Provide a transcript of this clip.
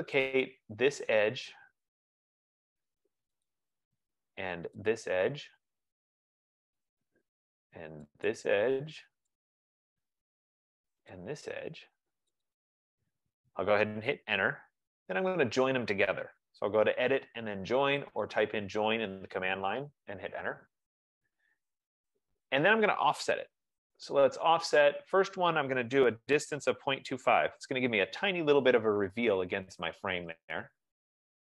Duplicate this edge and this edge and this edge and this edge. I'll go ahead and hit enter. Then I'm going to join them together. So I'll go to edit and then join, or type in join in the command line and hit enter. And then I'm going to offset it. So let's offset. First one, I'm going to do a distance of 0.25. It's going to give me a tiny little bit of a reveal against my frame there.